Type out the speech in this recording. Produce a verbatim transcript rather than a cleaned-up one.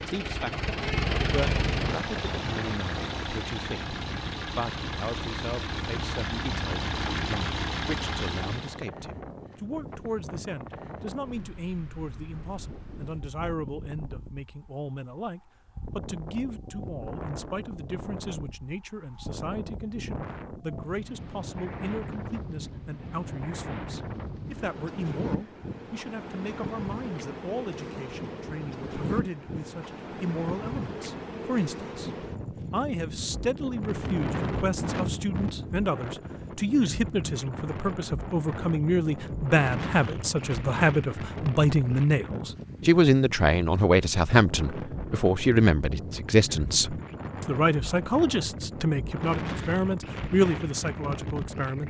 Thieves' factor were rapidly becoming known Richard Finn, but he roused himself to face certain details of country life, which till now had escaped him. To work towards this end does not mean to aim towards the impossible and undesirable end of making all men alike, but to give to all, in spite of the differences which nature and society condition, the greatest possible inner completeness and outer usefulness. If that were immoral, we should have to make up our minds that all education and training were perverted with such immoral elements. For instance, I have steadily refused requests of students and others to use hypnotism for the purpose of overcoming merely bad habits, such as the habit of biting the nails. She was in the train on her way to Southampton before she remembered its existence. The right of psychologists to make hypnotic experiments merely for the psychological experiment